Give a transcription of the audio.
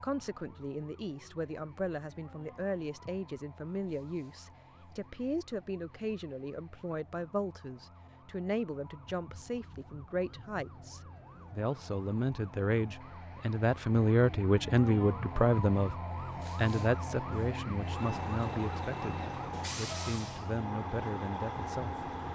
Consequently, in the East, where the umbrella has been from the earliest ages in familiar use, it appears to have been occasionally employed by vaulters to enable them to jump safely from great heights. They also lamented their age, and that familiarity which envy would deprive them of, and that separation which must now be expected, which seemed to them no better than death itself.